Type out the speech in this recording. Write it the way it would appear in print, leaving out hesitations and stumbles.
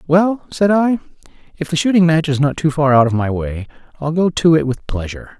"Well," said I, "if the shooting match is not too far out of my way, I'll go to it with pleasure."